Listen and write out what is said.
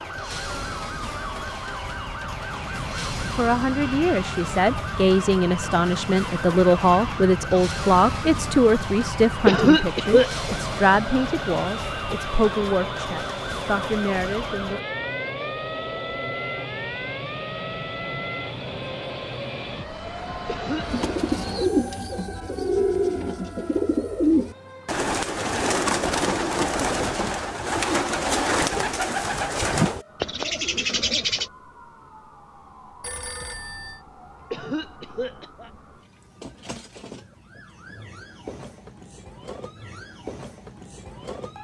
For 100 years, she said, gazing in astonishment at the little hall with its old clock, its 2 or 3 stiff hunting pictures, its drab painted walls, its poker work chest. Dr. Meredith and the...